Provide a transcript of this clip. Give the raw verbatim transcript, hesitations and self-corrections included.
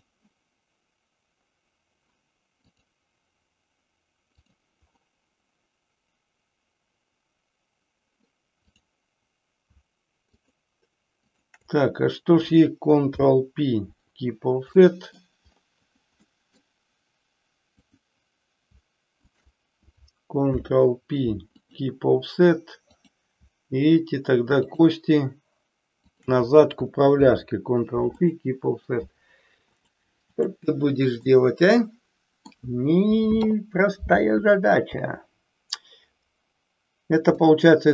Так, а что ж є Control-P Keep Offset? Control-P Keep Offset. И эти тогда кости назад к управляшке. Control-P Keep Offset. Что ты будешь делать, а? Непростая задача. Это получается